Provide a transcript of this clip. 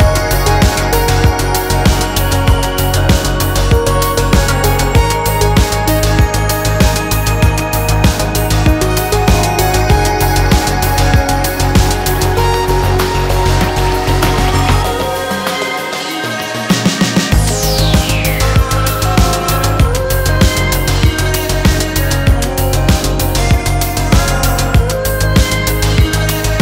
(no speech)